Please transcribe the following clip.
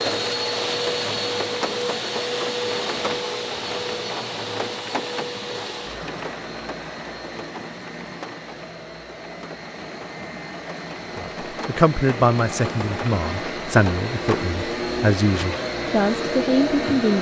Accompanied by my second-in-command, Samuel the footman, as usual. Just for the inconvenience